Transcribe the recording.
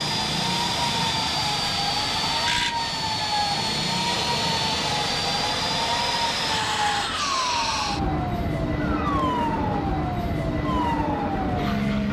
(no speech)